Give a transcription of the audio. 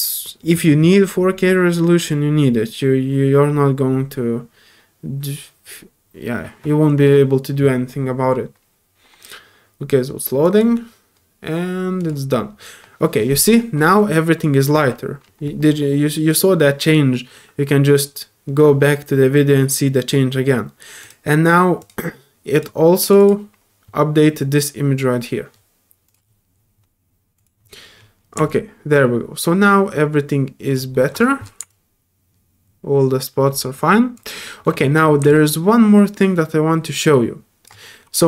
if you need 4K resolution, you need it. You're not going to, you won't be able to do anything about it. Okay, so it's loading and it's done. Okay, you see, now everything is lighter. You saw that change. You can just go back to the video and see the change again. And now it also updated this image right here. Okay, there we go. So now everything is better. All the spots are fine. Okay, now there is one more thing that I want to show you. So